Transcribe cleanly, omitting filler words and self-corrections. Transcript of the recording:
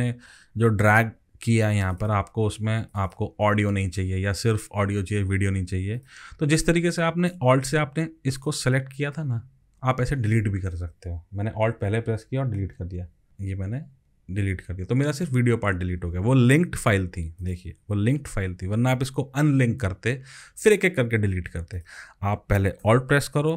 जो ड्रैग किया यहाँ पर आपको, उसमें आपको ऑडियो नहीं चाहिए या सिर्फ ऑडियो चाहिए, वीडियो नहीं चाहिए, तो जिस तरीके से आपने ऑल्ट से आपने इसको सेलेक्ट किया था ना, आप ऐसे डिलीट भी कर सकते हो। मैंने ऑल्ट पहले प्रेस किया और डिलीट कर दिया, ये मैंने डिलीट कर दिया, तो मेरा सिर्फ वीडियो पार्ट डिलीट हो गया। वो लिंक्ड फाइल थी, देखिए वो लिंक्ड फाइल थी, वरना आप इसको अनलिंक करते, फिर एक एक करके डिलीट करते। आप पहले ऑल्ट प्रेस करो